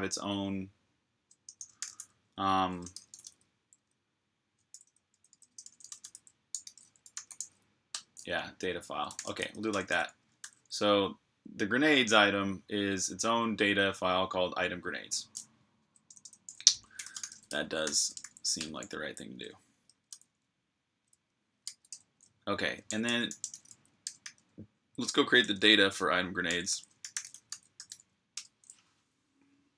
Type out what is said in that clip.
its own data file. Okay, we'll do it like that. So the grenades item is its own data file called item grenades. That does seem like the right thing to do. Okay, and then let's go create the data for item grenades.